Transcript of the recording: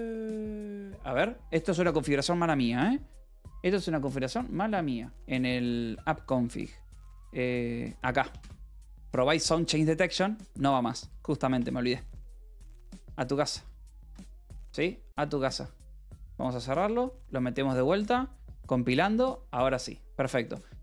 A ver, esto es una configuración mala mía, ¿eh? Esto es una configuración mala mía. En el app config. Acá. Provide sound change detection. No va más. Justamente, me olvidé. A tu casa. ¿Sí? A tu casa. Vamos a cerrarlo. Lo metemos de vuelta. Compilando. Ahora sí. Perfecto.